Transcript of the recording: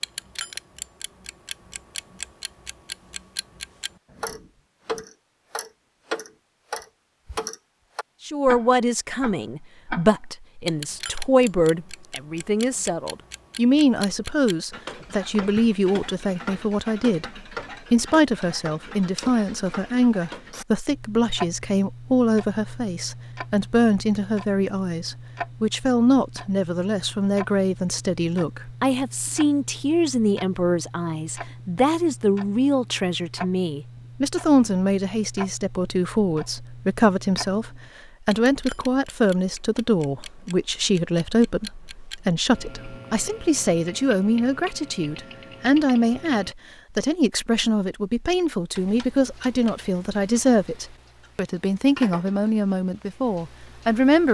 Sure what is coming, but in this toy bird, everything is settled. You mean, I suppose, that you believe you ought to thank me for what I did? In spite of herself, in defiance of her anger, the thick blushes came all over her face and burnt into her very eyes, which fell not, nevertheless, from their grave and steady look. I have seen tears in the Emperor's eyes. That is the real treasure to me. Mr. Thornton made a hasty step or two forwards, recovered himself, and went with quiet firmness to the door, which she had left open, and shut it. I simply say that you owe me no gratitude, and I may add that any expression of it would be painful to me because I do not feel that I deserve it. But had been thinking of him only a moment before, and remembering